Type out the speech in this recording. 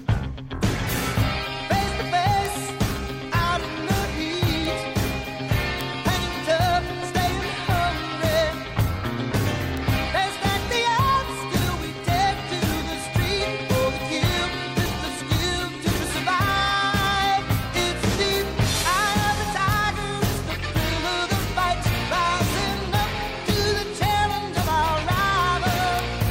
(no speech)